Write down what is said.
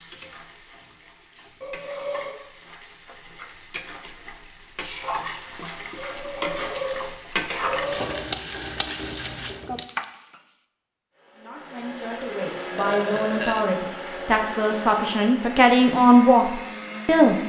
Not venture to waste by loan authority. Taxes sufficient for carrying on war. Years.